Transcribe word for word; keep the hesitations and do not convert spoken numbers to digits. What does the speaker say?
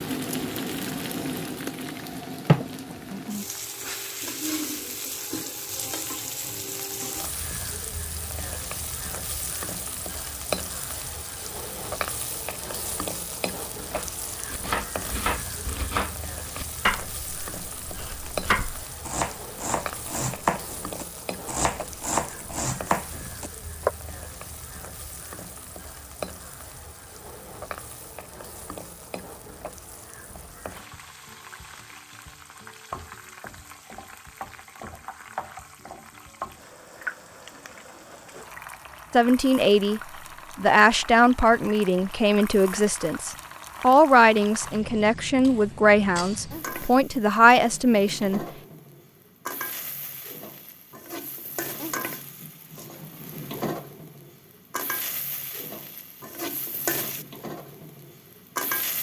seventeen eighty, the Ashdown Park meeting came into existence. All writings in connection with greyhounds point to the high estimation